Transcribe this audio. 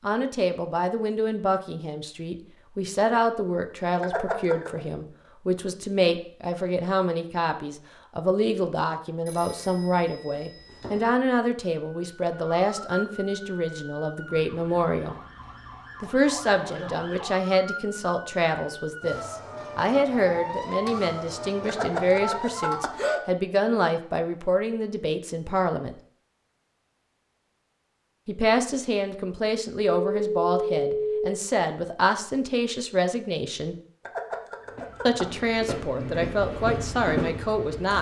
On a table by the window in Buckingham Street, we set out the work Traddles procured for him, which was to make, I forget how many copies, of a legal document about some right-of-way, and on another table we spread the last unfinished original of the great memorial. The first subject on which I had to consult Traddles was this. I had heard that many men distinguished in various pursuits had begun life by reporting the debates in Parliament. He passed his hand complacently over his bald head and said with ostentatious resignation, such a transport that I felt quite sorry my coat was not